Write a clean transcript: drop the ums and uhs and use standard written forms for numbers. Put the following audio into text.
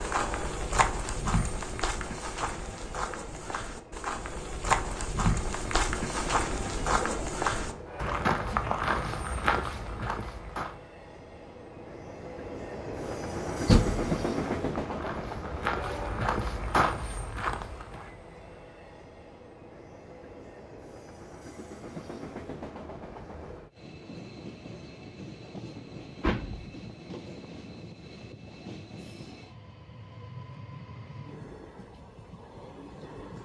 (no speech)